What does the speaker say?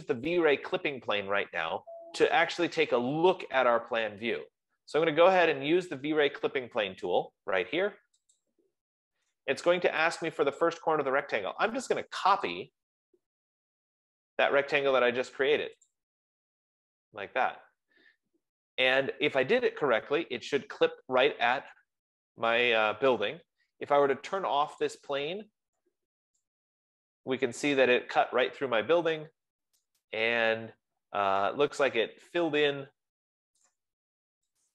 the V-Ray clipping plane right now to actually take a look at our plan view. So I'm going to go ahead and use the V-Ray clipping plane tool right here. It's going to ask me for the first corner of the rectangle. I'm just going to copy that rectangle that I just created, like that. And if I did it correctly, it should clip right at my building. If I were to turn off this plane, we can see that it cut right through my building, and it looks like it filled in